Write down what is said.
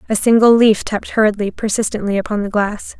A single leaf tapped hurriedly, persistently upon the glass.